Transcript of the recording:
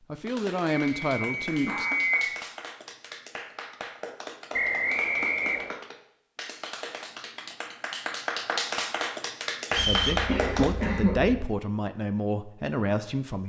I feel that I am entitled to... Subject thought that the day porter might know more, and aroused him from